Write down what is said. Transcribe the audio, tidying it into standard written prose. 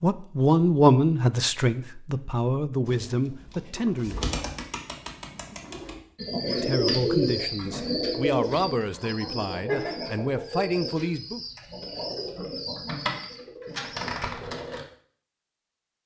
What one woman had the strength, the power, the wisdom, the tenderness? Terrible conditions. We are robbers, they replied, and we're fighting for these boots.